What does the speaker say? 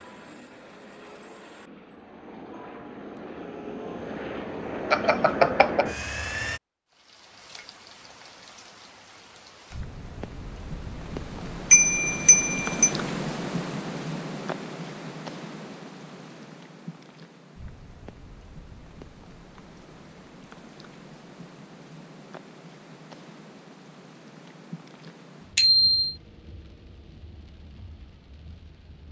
(no speech)